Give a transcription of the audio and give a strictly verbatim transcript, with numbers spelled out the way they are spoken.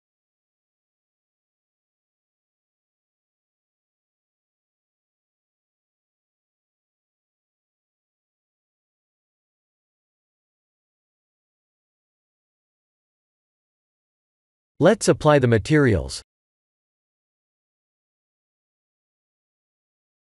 Let's apply the materials.